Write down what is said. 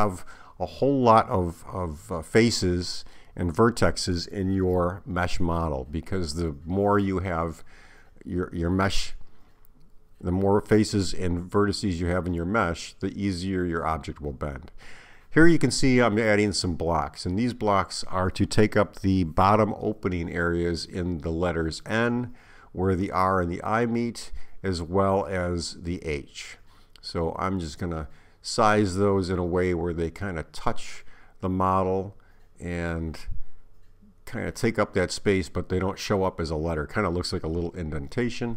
have a whole lot of faces and vertexes in your mesh model, because the more you have your mesh, the more faces and vertices you have in your mesh, the easier your object will bend. Here you can see I'm adding some blocks, and these blocks are to take up the bottom opening areas in the letters N, where the R and the I meet, as well as the H. So I'm just going to size those in a way where they kind of touch the model and kind of take up that space, but they don't show up as a letter. Kind of looks like a little indentation.